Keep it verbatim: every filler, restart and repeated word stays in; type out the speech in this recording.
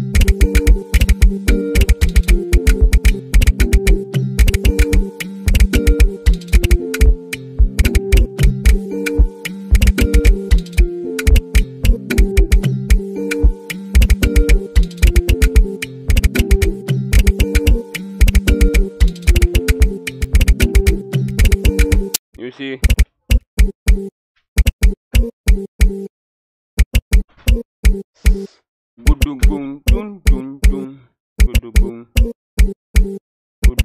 You see? Boom, boom, boom, boom, boom, boom, boom.